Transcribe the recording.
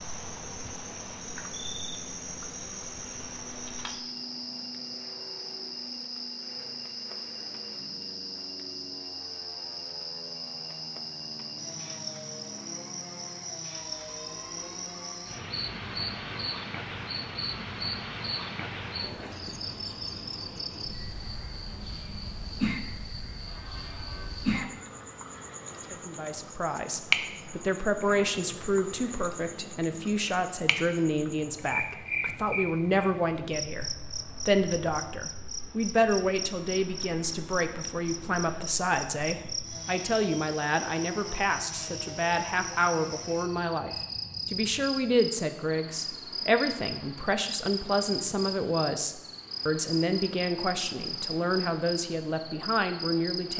By surprise, but their preparations proved too perfect, and a few shots had driven the Indians back. I thought we were never going to get here. Then to the doctor. We'd better wait till day begins to break before you climb up the sides, eh? I tell you, my lad, I never passed such a bad half-hour before in my life. To be sure we did, said Griggs. Everything, and precious unpleasant some of it was. And then began questioning, to learn how those he had left behind were nearly